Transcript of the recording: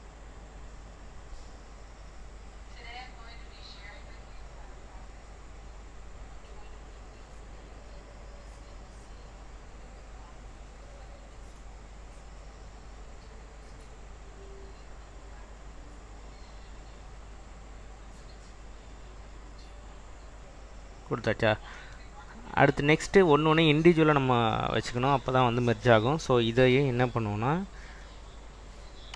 கொடுத்தாச்சா? அடுத்து நெக்ஸ்ட்டு ஒன்று இண்டிவிஜுவலாக நம்ம வச்சுக்கணும், அப்போ தான் வந்து மெர்ஜ் ஆகும். ஸோ இதையும் என்ன பண்ணுவோன்னா